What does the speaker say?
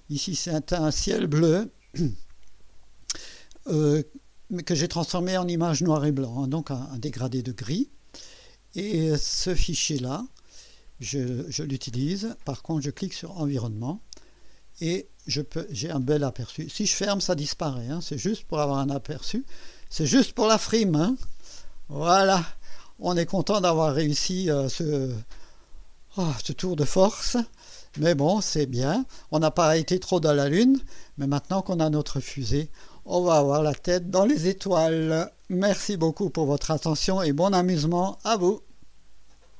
Ici, c'est un ciel bleu que j'ai transformé en image noir et blanc, hein, donc un dégradé de gris. Et ce fichier-là, je l'utilise. Par contre, je clique sur Environnement et j'ai un bel aperçu. Si je ferme, ça disparaît. Hein, c'est juste pour avoir un aperçu. C'est juste pour la frime. Hein. Voilà. On est content d'avoir réussi ce tour de force. Mais bon, c'est bien. On n'a pas été trop dans la Lune. Mais maintenant qu'on a notre fusée, on va avoir la tête dans les étoiles. Merci beaucoup pour votre attention et bon amusement à vous.